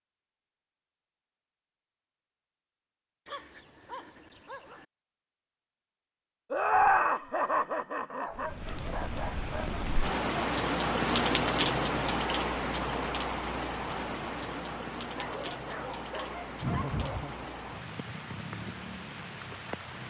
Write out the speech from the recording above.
(no speech)